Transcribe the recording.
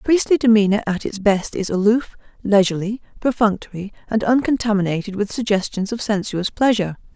Priestly demeanour at its best is aloof, leisurely, perfunctory, and uncontaminated with suggestions of sensuous pleasure.